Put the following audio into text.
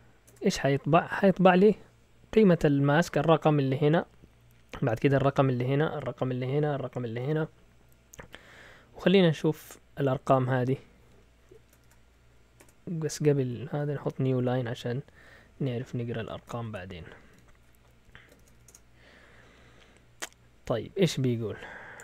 ايش حيطبع لي قيمة الماسك، الرقم اللي هنا، بعد كده الرقم اللي هنا، الرقم اللي هنا، الرقم اللي هنا. وخلينا نشوف الارقام هذه، بس قبل هذا نحط نيو لاين عشان نعرف نقرأ الارقام بعدين. طيب ايش بيقول؟